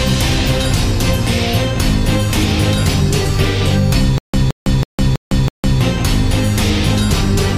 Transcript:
(no speech)